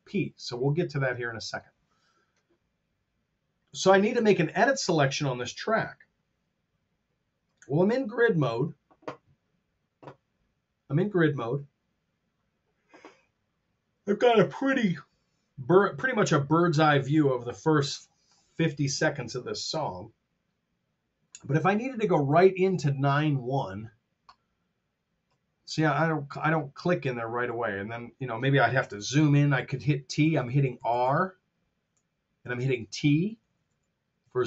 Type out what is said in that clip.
P. So we'll get to that here in a second. So I need to make an edit selection on this track. Well, I'm in grid mode. I've got a pretty much a bird's eye view of the first 50 seconds of this song. But if I needed to go right into 9/1, see, I don't click in there right away. And then, you know, maybe I'd have to zoom in. I could hit T. I'm hitting R, and I'm hitting T.